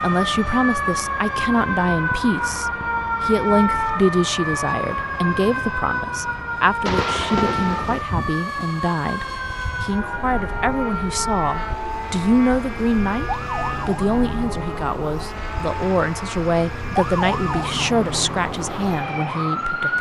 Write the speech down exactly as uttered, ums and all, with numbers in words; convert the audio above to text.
Unless you promise this, I cannot die in peace. He at length did as she desired, and gave the promise, after which she became quite happy and died. He inquired of everyone he saw, "Do you know the Green Knight?" But the only answer he got was the oar in such a way that the knight would be sure to scratch his hand when he picked up